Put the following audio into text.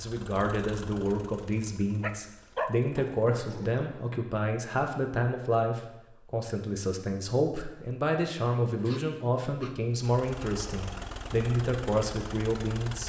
is regarded as the work of these beings. The intercourse with them occupies half the time of life, constantly sustains hope, and by the charm of illusion often becomes more interesting than intercourse with real beings.